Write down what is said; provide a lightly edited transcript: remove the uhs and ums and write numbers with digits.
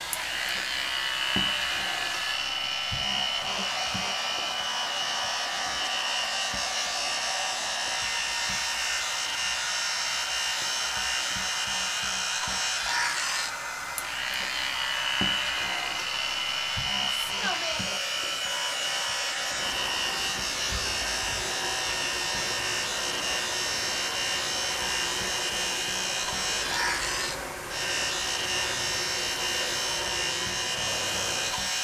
(no speech)